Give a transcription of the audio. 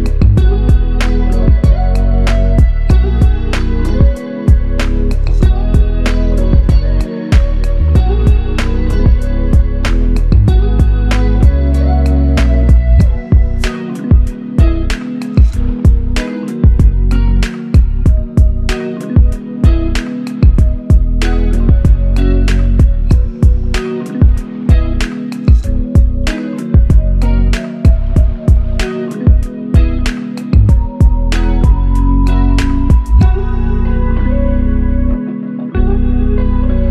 (no speech)